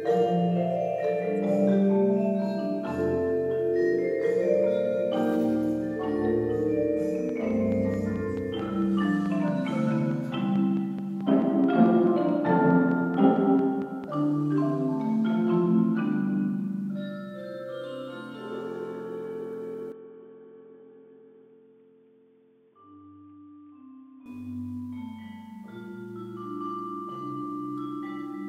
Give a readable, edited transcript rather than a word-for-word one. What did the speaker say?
(no speech)